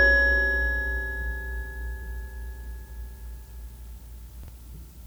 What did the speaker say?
(no speech)